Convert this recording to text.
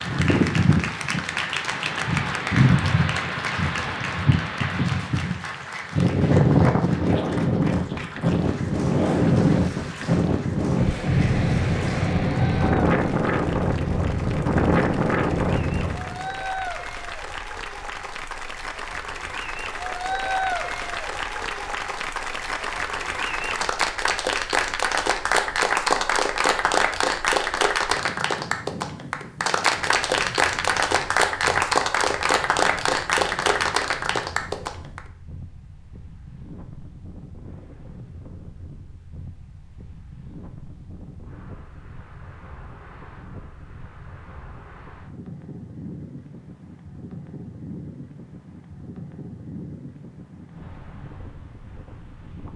(no speech)